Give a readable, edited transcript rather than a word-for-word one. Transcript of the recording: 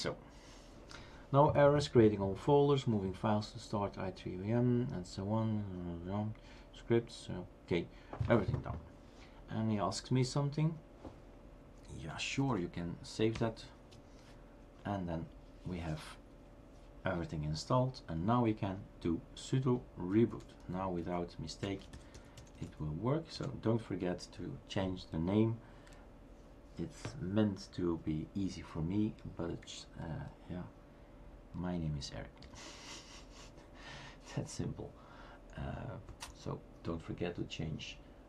So no errors, creating all folders, moving files to start i3vm and so on, scripts, okay, everything done. And he asks me something. Yeah, sure, you can save that. And then we have everything installed, and now we can do sudo reboot. Now without mistake it will work, so don't forget to change the name. It's meant to be easy for me, but it's yeah, my name is Eric. That's simple. So don't forget to change